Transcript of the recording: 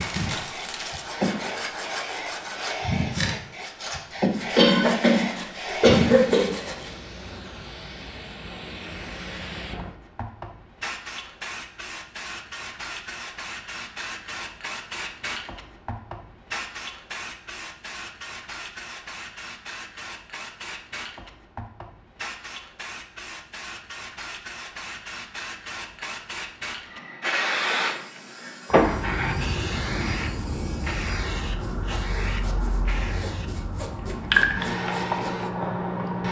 (no speech)